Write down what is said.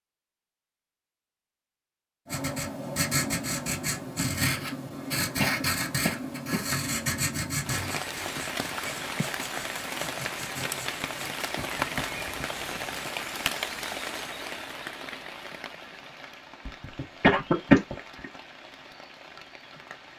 (no speech)